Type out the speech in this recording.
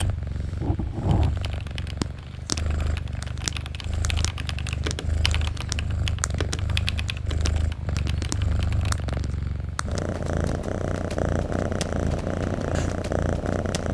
(no speech)